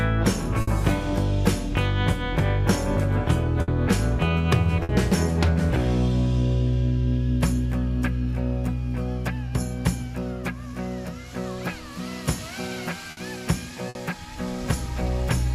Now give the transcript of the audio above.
(no speech)